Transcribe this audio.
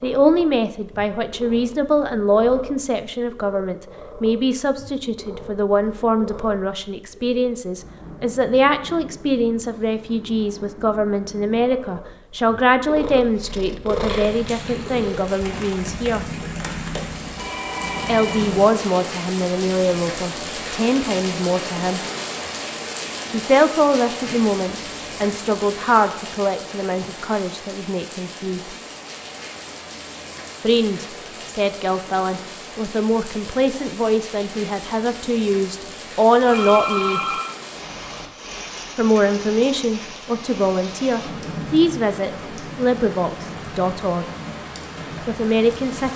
The only method by which a reasonable and loyal conception of government may be substituted for the one formed upon Russian experiences is that the actual experience of refugees with government in America shall gradually demonstrate what a very different thing government means here. LD was more to him than Amelia Roper, 10 times more to him. He felt all this at the moment, and struggled hard to collect an amount of courage that would make him free. "Friend," said Gilfillan, with a more complacent voice than he had hitherto used, "honour not me." For more information, or to volunteer, please visit LibriVox.org. With American